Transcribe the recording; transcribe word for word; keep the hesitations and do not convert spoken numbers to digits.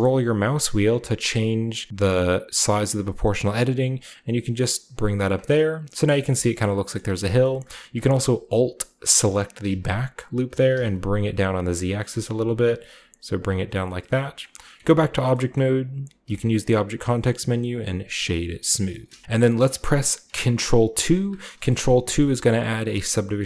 roll your mouse wheel to change the size of the proportional editing, and you can just bring that up there. So now you can see it kind of looks like there's a hill. You can also Alt select the back loop there and bring it down on the Z-axis a little bit. So bring it down like that. Go back to object mode. You can use the object context menu and shade it smooth. And then let's press control two. control two is going to add a subdivision